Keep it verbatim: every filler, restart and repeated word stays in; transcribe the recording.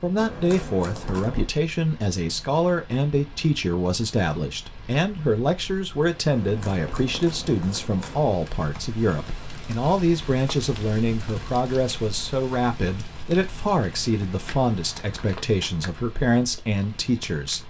From that day forth her reputation as a scholar and a teacher was established, and her lectures were attended by appreciative students from all parts of Europe. In all these branches of learning her progress was so rapid that it far exceeded the fondest expectations of her parents and teachers.